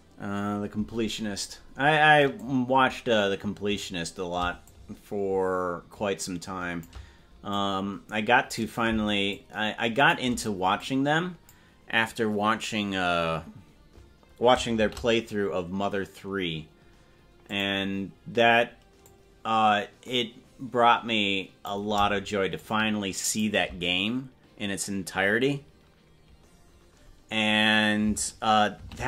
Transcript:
The Completionist. I watched The Completionist a lot for quite some time. I got to finally... I got into watching them after watching their playthrough of Mother 3. And that... it brought me a lot of joy to finally see that game in its entirety. And that